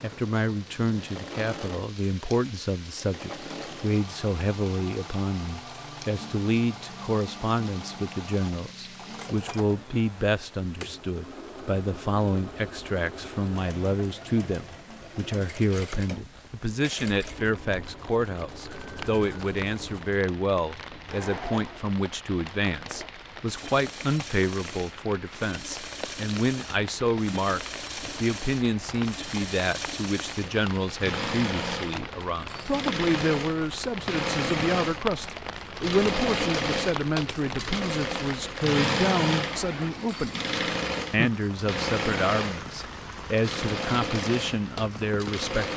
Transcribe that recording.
After my return to the capital, the importance of the subject weighed so heavily upon me as to lead to correspondence with the generals, which will be best understood by the following extracts from my letters to them, which are here appended. The position at Fairfax Court House, though it would answer very well as a point from which to advance, was quite unfavorable for defense, and when I so remarked, the opinion seemed to be that to which the generals had previously arrived. Probably there were subsidences of the outer crust. When a portion of the sedimentary deposits was carried down, sudden opening. Commanders of separate armies, as to the composition of their respective